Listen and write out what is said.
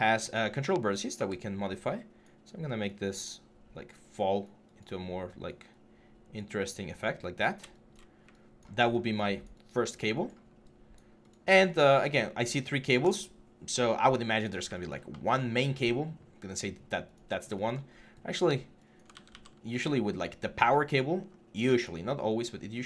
has control vertices that we can modify. So I'm gonna make this like fall into a more like interesting effect like that. That will be my first cable. And again, I see 3 cables, so I would imagine there's gonna be like 1 main cable. I'm gonna say that that's the one. Actually, usually with like the power cable, usually, not always, but it